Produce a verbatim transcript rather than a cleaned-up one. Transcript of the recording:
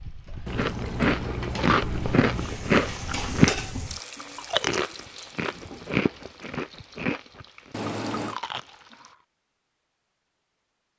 (no speech)